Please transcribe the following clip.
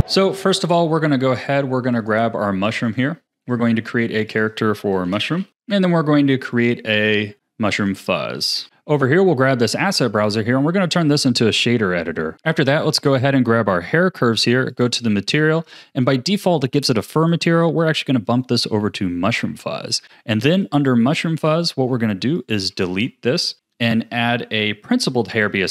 So first of all, we're going to go ahead, we're going to grab our mushroom here. We're going to create a character for mushroom, and then we're going to create a mushroom fuzz. Over here, we'll grab this asset browser here, and we're going to turn this into a shader editor. After that, let's go ahead and grab our hair curves here, go to the material, and by default, it gives it a fur material. We're actually going to bump this over to mushroom fuzz. And then under mushroom fuzz, what we're going to do is delete this and add a principled hair BSD